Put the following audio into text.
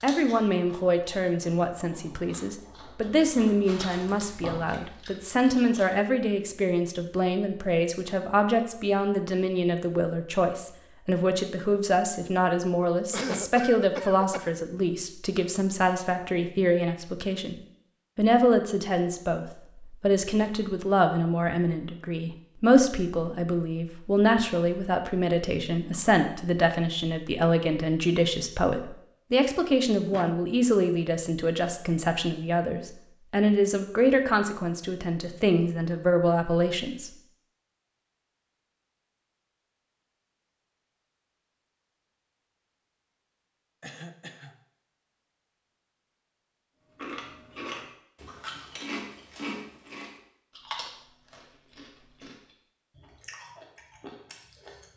Every one may employ terms in what sense he pleases, but this in the meantime must be allowed, that sentiments are every day experienced of blame and praise which have objects beyond the dominion of the will or choice, and of which it behooves us, if not as moralists, as speculative philosophers at least, to give some satisfactory theory and explication. Benevolence attends both, but is connected with love in a more eminent degree. Most people, I believe, will naturally, without premeditation, assent to the definition of the elegant and judicious poet. The explication of one will easily lead us into a just conception of the others, and it is of greater consequence to attend to things than to verbal appellations.